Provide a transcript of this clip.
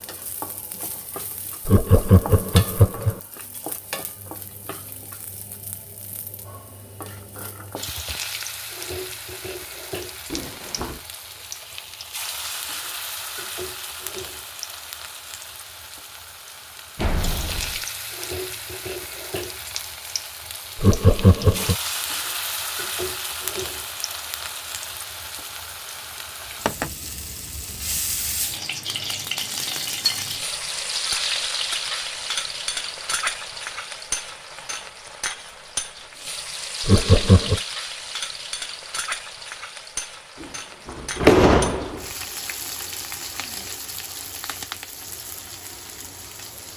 (no speech)